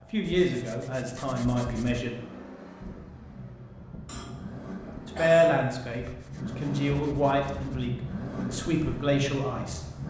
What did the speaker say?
A few years ago, as time might be measured, its bare landscape was congealed white and bleak with a sweep of glacial ice.